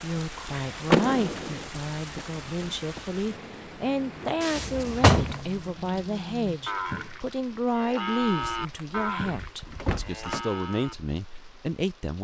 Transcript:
You're quite right, replied the Goblin cheerfully, and there's a rabbit over by the hedge, putting dried leaves into your hat. It scarcely still remained to me, and ate them